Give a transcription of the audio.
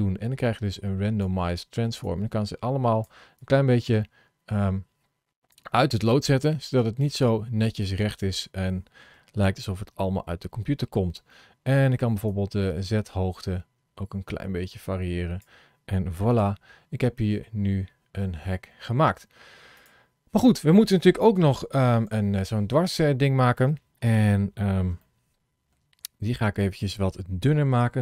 doen. En dan krijg je dus een randomized transform. En dan kan ze allemaal een klein beetje uit het lood zetten, zodat het niet zo netjes recht is en lijkt alsof het allemaal uit de computer komt. En ik kan bijvoorbeeld de z-hoogte ook een klein beetje variëren. En voilà, ik heb hier nu een hek gemaakt. Maar goed, we moeten natuurlijk ook nog zo'n dwars ding maken. En die ga ik eventjes wat dunner maken.